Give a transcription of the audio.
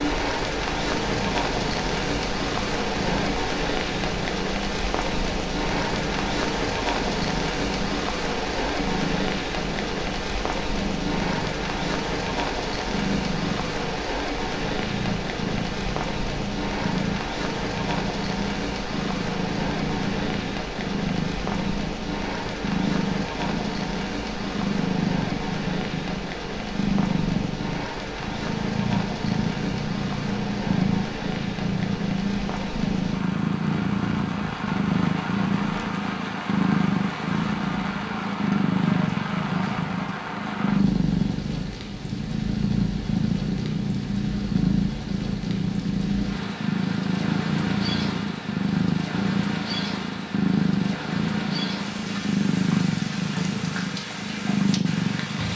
(no speech)